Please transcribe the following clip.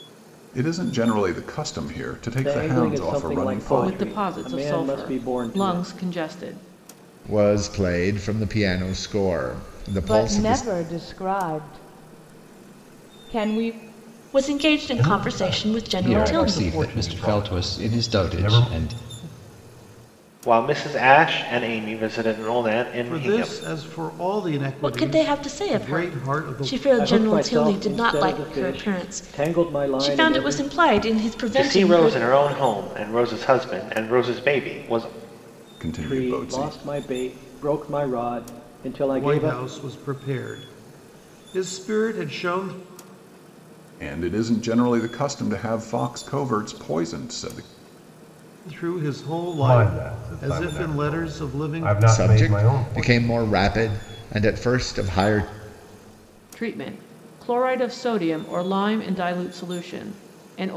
It isn't generally the custom here to take the hounds off a running pond. With deposits of sulfur, lungs congested. Was played from the piano score. The pulse but never described. Can we... Was engaged in conversation with General Tilden. That Mr. Felt was in his dotage and... While Mrs. Ashe and Amy visited an old aunt in Hingham. As for all the inequities, what could they have to say of her? She feared General Tilden did not like her appearance. She found it was implied in his prevention. To see Rose in her own home, and Rose's husband, and Rose's baby, was... Continued Boatsy. Lost my bait, broke my rod, until I gave up. White House was prepared. His spirit had shown... And it isn't generally the custom to have fox coverts poisoned, said the... Through his whole life, as if in letters of living... Subject became more rapid, and at first of higher... Treatment. Chloride of sodium or lime in dilute solution.